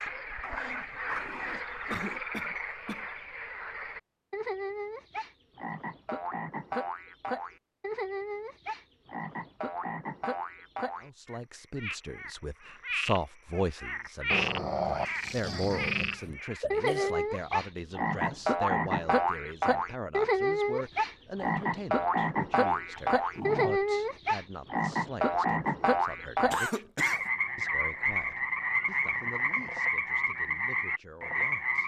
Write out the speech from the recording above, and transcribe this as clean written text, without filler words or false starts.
Like spinsters with soft voices and their moral eccentricities, like their oddities of dress, their wild theories and paradoxes, were an entertainment which amused her, but had not the slightest influence on her taste. He's very quiet. He's not in the least interested in literature or the arts.